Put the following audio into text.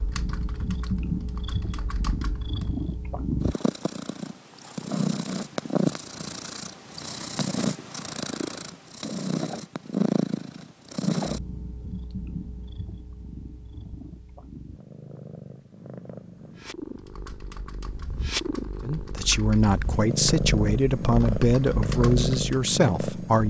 That you are not quite situated upon a bed of roses yourself, are